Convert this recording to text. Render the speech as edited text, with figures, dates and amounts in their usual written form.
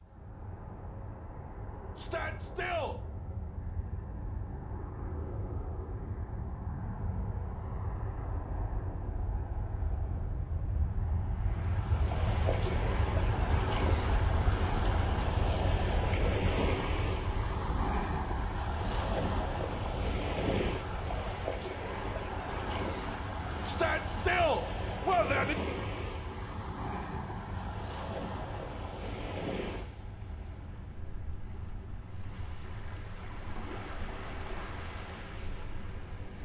Stand still! Stand still! Well then...